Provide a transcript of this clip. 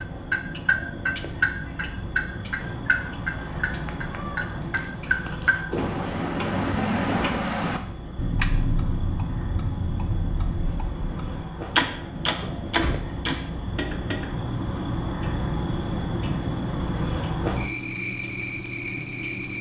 (no speech)